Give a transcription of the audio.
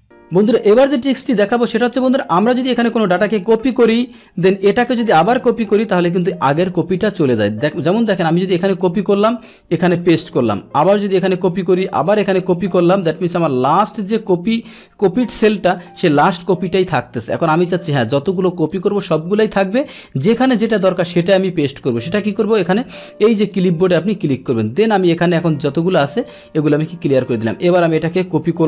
বন্ধুরা এবার যে ট্রিক্সটি দেখাবো সেটা হচ্ছে বন্ধুরা আমরা যদি এখানে কোনো ডাটাকে কপি করি দেন এটাকে যদি আবার কপি করি তাহলে কিন্তু আগের কপিটা চলে যায়। যেমন দেখেন আমি যদি এখানে কপি করলাম এখানে পেস্ট করলাম, আবার যদি এখানে কপি করি আবার এখানে কপি করলাম, দ্যাট মিনস আমার লাস্ট যে কপিড সেলটা সে লাস্ট কপিটাই থাকতেছে। এখন আমি চাচ্ছি হ্যাঁ যতগুলো কপি করব সবগুলোই থাকবে, যেখানে যেটা দরকার সেটা আমি পেস্ট করব। সেটা কি করব, এখানে এই যে ক্লিপবোর্ডে আপনি ক্লিক করবেন, দেন আমি এখানে এখন যতগুলো আছে এগুলো আমি কি ক্লিয়ার করে দিলাম। এবার আমি এটাকে কপি